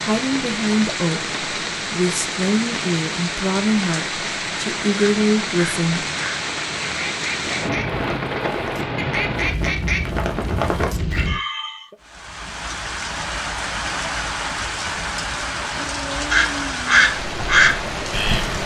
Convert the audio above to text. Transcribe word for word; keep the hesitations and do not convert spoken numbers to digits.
Hiding behind the oak, with straining ear and throbbing heart, she eagerly listened.